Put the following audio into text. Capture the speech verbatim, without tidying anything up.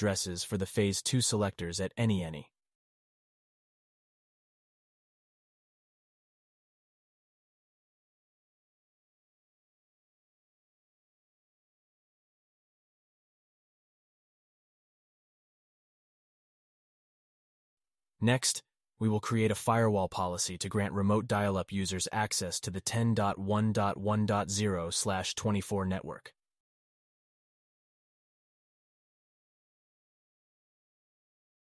dresses for the Phase two selectors at Any Any. Next, we will create a firewall policy to grant remote dial-up users access to the ten dot one dot one dot zero slash twenty-four network.